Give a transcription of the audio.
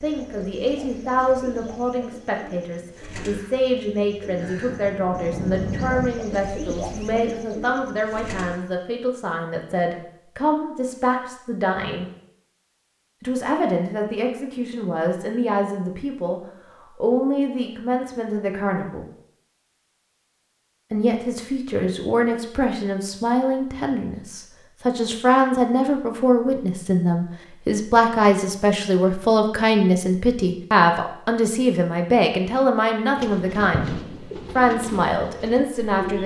Think of the 80,000 applauding spectators, the sage matrons who took their daughters, and the charming vestals who made with the thumb of their white hands the fatal sign that said, "Come, dispatch the dying." It was evident that the execution was, in the eyes of the people, only the commencement of the carnival. And yet his features wore an expression of smiling tenderness, such as Franz had never before witnessed in them. His black eyes especially were full of kindness and pity. Undeceive him, I beg, and tell him I am nothing of the kind. Franz smiled. An instant after